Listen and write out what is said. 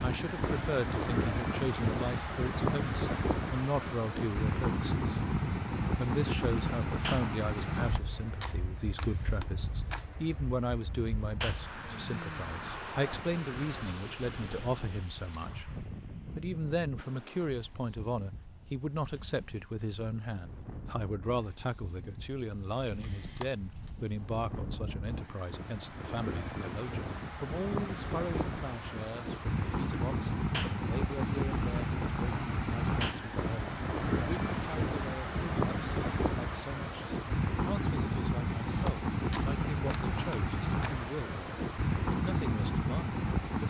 I should have preferred to think he had chosen a life for its events, and not for ulterior purposes. And this shows how profoundly I was out of sympathy with these good Trappists, even when I was doing my best to sympathise. I explained the reasoning which led me to offer him so much, but even then, from a curious point of honour, he would not accept it with his own hand. I would rather tackle the Gaetulian lion in his den than embark on such an enterprise against the family theologian. From all these furrowing plowshares, from the feet of oxen, from the labour here and there, he was breaking the clouds with the hole. The wind carried away a thin house, like so much chance visitors like myself, might give what they chose as a free will. Nothing was demanded. The